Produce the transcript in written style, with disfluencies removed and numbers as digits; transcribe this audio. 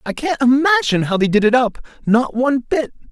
I can't imagine how they did it up. Not one bit.